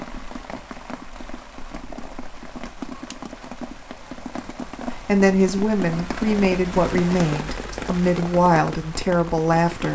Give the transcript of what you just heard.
And then his women cremated what remained, amid wild and terrible laughter.